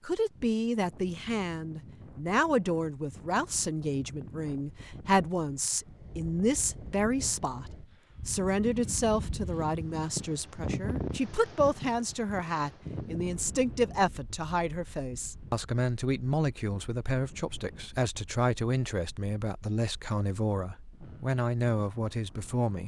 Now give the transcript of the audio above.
Could it be that the hand, now adorned with Ralph's engagement ring, had once, in this very spot, surrendered itself to the riding master's pressure? She put both hands to her hat in the instinctive effort to hide her face. Ask a man to eat molecules with a pair of chopsticks, as to try to interest me about the less carnivora, when I know of what is before me.